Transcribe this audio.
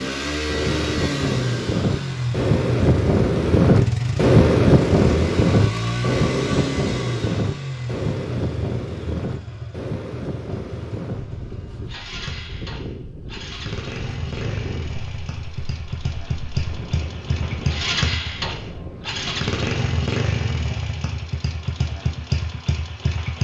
(no speech)